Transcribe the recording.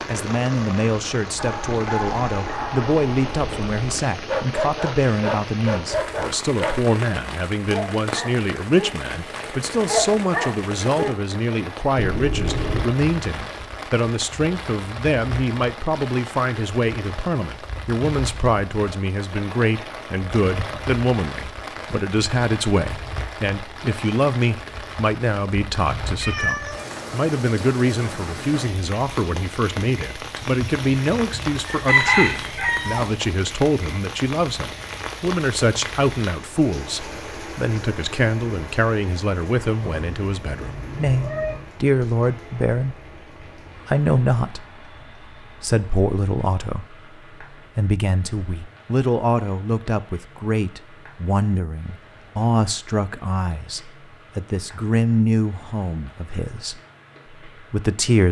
As the man in the mail shirt stepped toward little Otto, the boy leaped up from where he sat and caught the Baron about the knees. I was still a poor man, having been once nearly a rich man, but still so much of the result of his nearly acquired riches remained to him, that on the strength of them he might probably find his way into Parliament. Your woman's pride towards me has been great and good and womanly, but it has had its way, and if you love me, might now be taught to succumb. Might have been a good reason for refusing his offer when he first made it, but it can be no excuse for untruth, now that she has told him that she loves him. Women are such out-and-out fools. Then he took his candle and, carrying his letter with him, went into his bedroom. "Nay, dear Lord Baron, I know not," said poor little Otto, and began to weep. Little Otto looked up with great, wondering, awe-struck eyes at this grim new home of his, with the tears